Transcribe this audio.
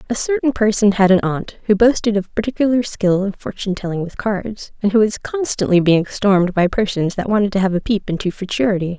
A certain person had an aunt who boasted of particular skill in fortune-telling with cards, and who was constantly being stormed by persons that wanted to have a peep into futurity.